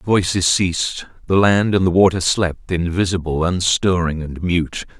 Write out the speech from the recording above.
Voices ceased. The land and the water slept, invisible, unstirring and mute.